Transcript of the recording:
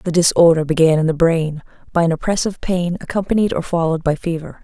The disorder began in the brain by an oppressive pain accompanied or followed by fever.